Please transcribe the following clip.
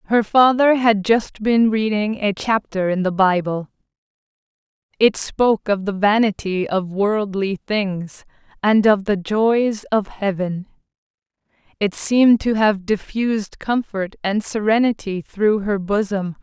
Her father had just been reading a chapter in the Bible. It spoke of the vanity of worldly things and of the joys of heaven. It seemed to have diffused comfort and serenity through her bosom